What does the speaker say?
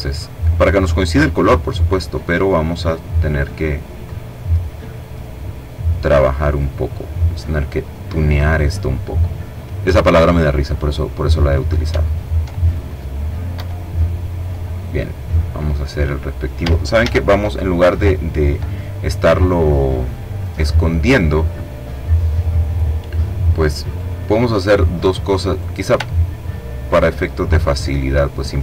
para que nos coincida el color, por supuesto, pero vamos a tener que trabajar un poco, vamos a tener que tunear esto un poco. Esa palabra me da risa, por eso la he utilizado. Bien, vamos a hacer el respectivo. Saben que vamos, en lugar de estarlo escondiendo, pues podemos hacer dos cosas, quizá para efectos de facilidad, pues